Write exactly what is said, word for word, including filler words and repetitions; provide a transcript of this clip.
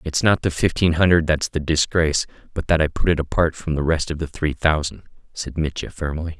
It's not the fifteen hundred that's the disgrace, but that I put it apart from the rest of the three thousand, said Mitya firmly.